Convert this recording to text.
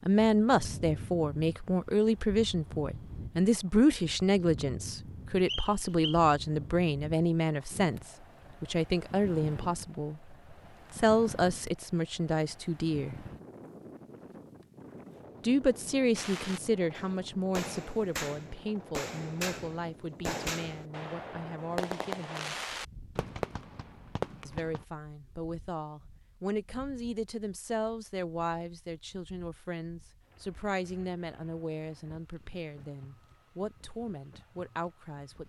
A man must, therefore, make more early provision for it, and this brutish negligence, could it possibly lodge in the brain of any man of sense, which I think utterly impossible, sells us its merchandise too dear. Do but seriously consider how much more insupportable and painful an immortal life would be to man than what I have already given him. It's very fine, but withal, when it comes either to themselves, their wives, their children, or friends, surprising them at unawares and unprepared, then what torment, what outcries, what